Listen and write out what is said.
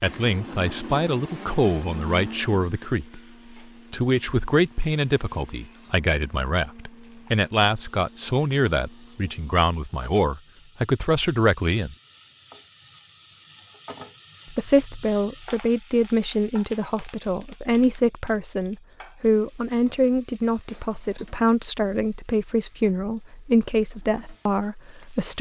At length I spied a little cove on the right shore of the creek, to which with great pain and difficulty I guided my raft, and at last got so near that, reaching ground with my oar, I could thrust her directly in. The 5th Bill forbade the admission into the hospital of any sick person who, on entering, did not deposit £1 sterling to pay for his funeral in case of death, or a